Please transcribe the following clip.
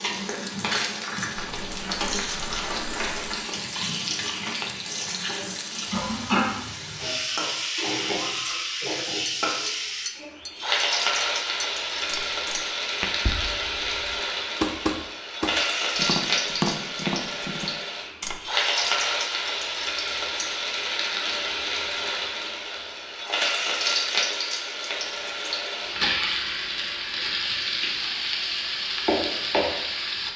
(no speech)